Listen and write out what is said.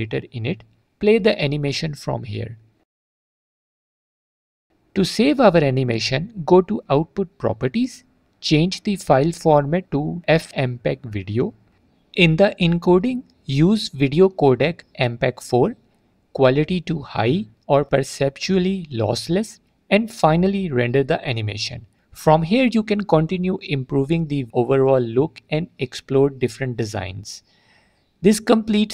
in it, play the animation from here. To save our animation, go to Output Properties, change the file format to FMPEG video. In the encoding, use video codec MPEG-4, quality to high or perceptually lossless, and finally render the animation. From here you can continue improving the overall look and explore different designs. This completes